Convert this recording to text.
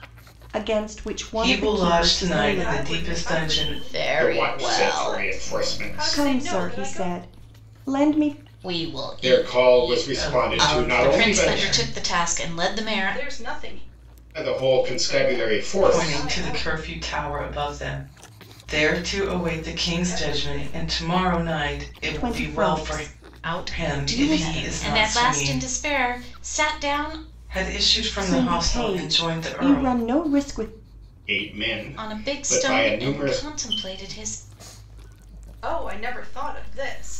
against which one he will lodge tonight in the deepest dungeon. Very well. Come, sir, he said. Lend me... We will eat. Their call was responded to not only by... The prince undertook the task and led the mayor... There's nothing. And the whole constabulary force... Pointing to the curfew tower above them. There to await the king's judgment, and tomorrow night it will be well for him if he is not and at last in despair, sat down... Had issued from the hostel and joined the earl. You run no risk with 8 men on a big stone and contemplated his... Oh, I never thought of this.